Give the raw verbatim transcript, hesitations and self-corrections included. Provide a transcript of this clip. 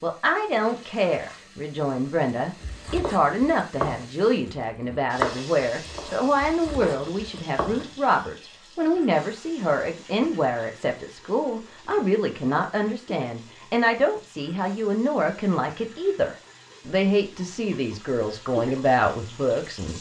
Well, I don't care, rejoined Brenda. It's hard enough to have Julia tagging about everywhere, but why in the world we should have Ruth Roberts when we never see her anywhere except at school, I really cannot understand, and I don't see how you and Nora can like it either. They hate to see these girls going about with books and